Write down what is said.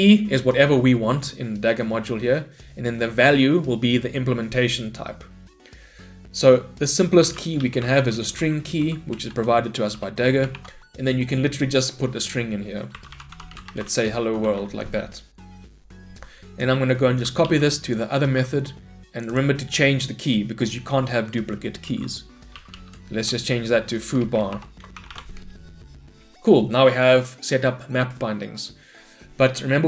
E is whatever we want in the Dagger module here, and then the value will be the implementation type. So the simplest key we can have is a string key, which is provided to us by Dagger, and then you can literally just put a string in here. Let's say hello world, like that. And I'm going to go and just copy this to the other method, and remember to change the key because you can't have duplicate keys. Let's just change that to foobar. Cool, now we have set up map bindings. But remember,